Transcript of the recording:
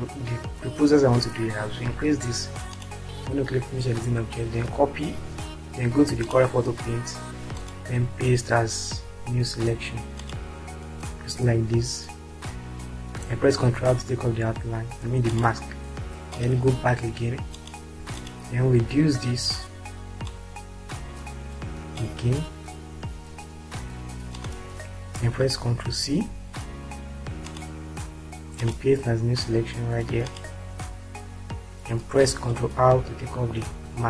the process I want to do here. I will increase this. I'm going to click finish editing object, then copy, then go to the correct photo print, then paste as new selection, just like this, and press Ctrl to take off the outline, the mask, then go back again, then reduce this again, and press Ctrl C and paste as new selection right here, and press Ctrl R to take off the mask.